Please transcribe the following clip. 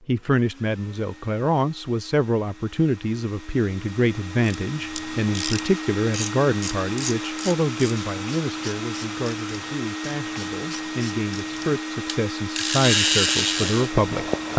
He furnished Mademoiselle Clarence with several opportunities of appearing to great advantage, and in particular at a garden party which, although given by a minister, was regarded as really fashionable, and gained its first success in society circles for the Republic.